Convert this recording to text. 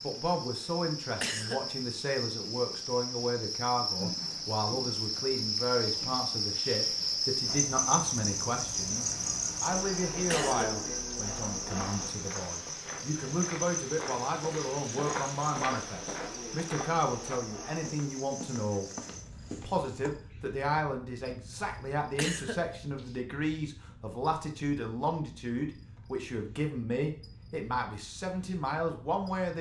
But Bob was so interested in watching the sailors at work stowing away the cargo while others were cleaning various parts of the ship that he did not ask many questions. "I'll leave you here a while," went on the commander to the boy. "You can look about a bit while I go below and work on my manifest. Mr. Carr will tell you anything you want to know." Positive that the island is exactly at the intersection of the degrees of latitude and longitude which you have given me, it might be 70 miles one way or the